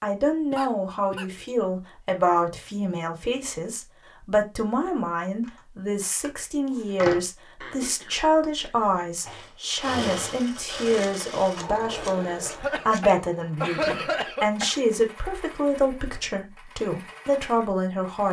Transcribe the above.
I don't know how you feel about female faces, but to my mind, these 16 years, these childish eyes, shyness and tears of bashfulness are better than beauty. And she is a perfect little picture, too. The trouble in her heart